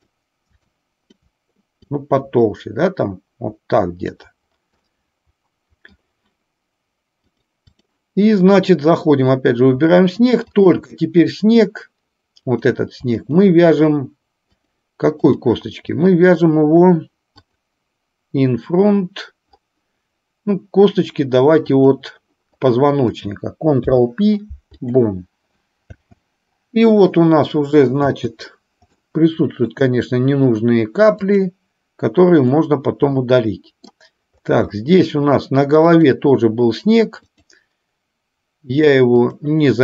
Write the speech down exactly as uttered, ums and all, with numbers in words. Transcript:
Ну, потолще, да, там вот так где-то. И, значит, заходим, опять же, выбираем снег, только теперь снег, вот этот снег, мы вяжем, какой косточки? Мы вяжем его in front, ну, косточки давайте от позвоночника, контрол-P, бом. И вот у нас уже, значит, присутствуют, конечно, ненужные капли, которые можно потом удалить. Так, здесь у нас на голове тоже был снег. Я его не